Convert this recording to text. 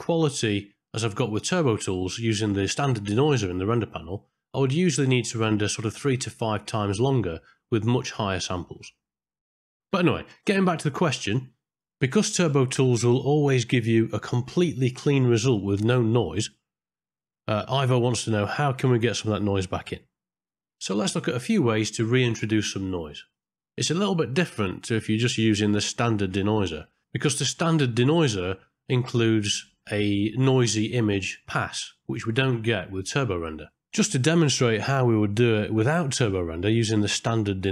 quality as I've got with Turbo Tools using the standard denoiser in the render panel, I would usually need to render sort of 3 to 5 times longer with much higher samples. But anyway, getting back to the question, because Turbo Tools will always give you a completely clean result with no noise, Ivo wants to know how can we get some of that noise back in. So let's look at a few ways to reintroduce some noise. It's a little bit different to if you're just using the standard denoiser, because the standard denoiser includes a noisy image pass, which we don't get with Turbo Render. Just to demonstrate how we would do it without Turbo Render using the standard